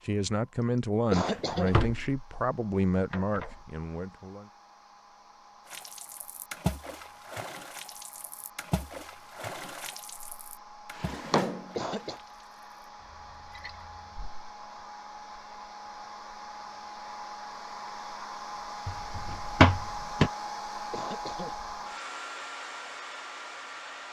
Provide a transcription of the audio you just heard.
She has not come into lunch, and I think she probably met Mark and went to lunch.